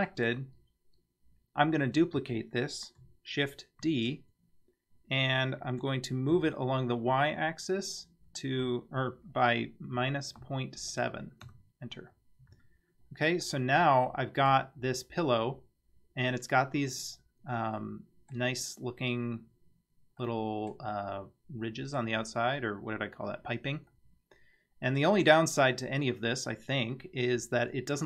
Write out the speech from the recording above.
selected, I'm going to duplicate this, Shift D, and I'm going to move it along the y-axis by minus 0.7. Enter. Okay, so now I've got this pillow, and it's got these nice looking little ridges on the outside, or what did I call that, piping. And the only downside to any of this, I think, is that it doesn't